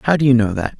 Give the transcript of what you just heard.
How do you know that?